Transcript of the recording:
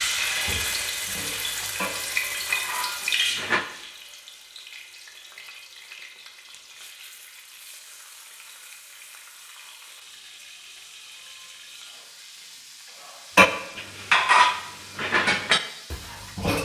(no speech)